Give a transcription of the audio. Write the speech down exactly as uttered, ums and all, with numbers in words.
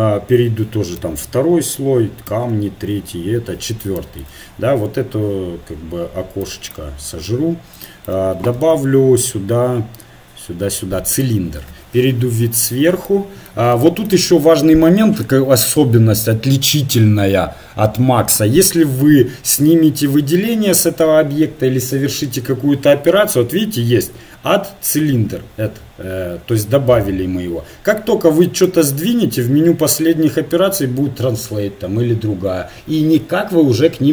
перейду тоже там второй слой, камни, третий, это четвертый. Да, вот это как бы окошечко сожру. Добавлю сюда, сюда, сюда цилиндр. Перейду в вид сверху. А, вот тут еще важный момент, особенность отличительная от Макса. Если вы снимете выделение с этого объекта или совершите какую-то операцию, вот видите, есть add цилиндр. Это, э, то есть добавили мы его. Как только вы что-то сдвинете, в меню последних операций будет Translate там, или другая. И никак вы уже к ним